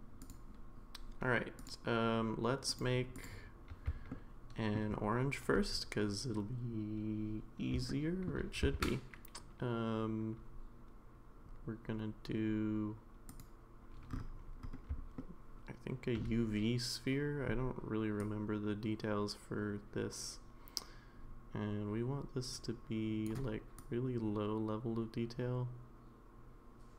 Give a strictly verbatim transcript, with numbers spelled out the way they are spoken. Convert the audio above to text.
All right, um, let's make an orange first because it'll be easier, or it should be. Um, we're gonna do, I think, a U V sphere. I don't really remember the details for this. And we want this to be like really low level of detail.